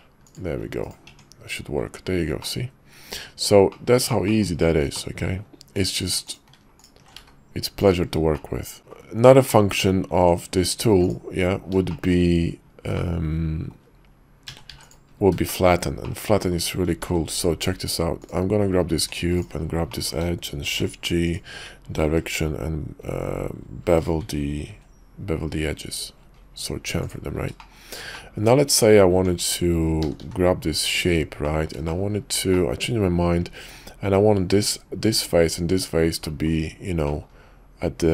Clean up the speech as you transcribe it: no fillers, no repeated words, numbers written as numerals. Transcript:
There we go. That should work. There you go, see? So that's how easy that is, okay? It's a pleasure to work with. Another function of this tool, yeah, would be flatten, and flatten is really cool. So check this out. I'm gonna grab this cube and grab this edge and Shift G, direction, and bevel the edges. So chamfer them, right? And now let's say I wanted to grab this shape, right? And I changed my mind, and I wanted this face and this face to be, you know, at the